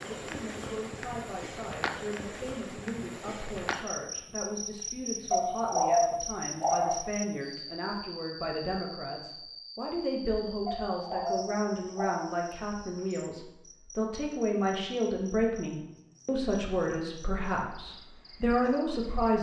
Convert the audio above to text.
That was disputed so hotly at the time by the Spaniards and afterward by the Democrats. Why do they build hotels that go round and round like Catherine wheels? They'll take away my shield and break me. No such word as perhaps. There are no surprises.